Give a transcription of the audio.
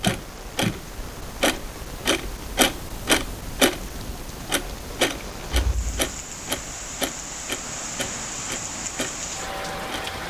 (no speech)